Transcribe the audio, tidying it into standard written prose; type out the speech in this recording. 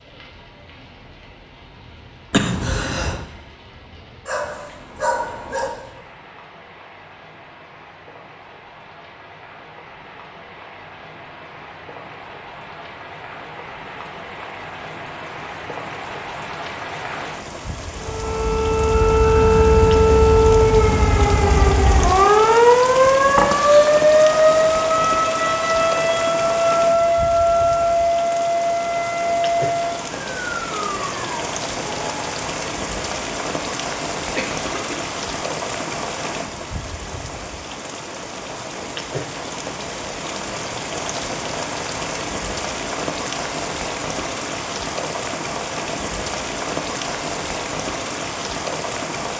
(no speech)